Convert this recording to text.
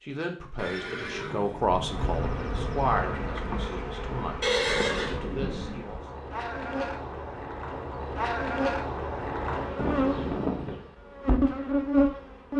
She then proposed that he should go across and call upon the squire, as he was too much. To do this, he also...